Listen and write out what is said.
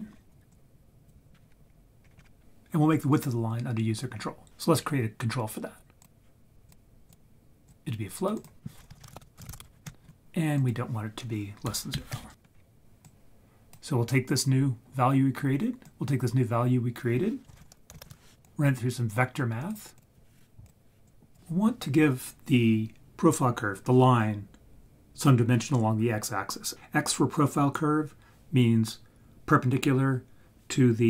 And we'll make the width of the line under user control. So let's create a control for that. It'll be a float. And we don't want it to be less than 0. So we'll take this new value we created. Run it through some vector math. We want to give the profile curve, the line, some dimension along the x-axis. X for profile curve means perpendicular to the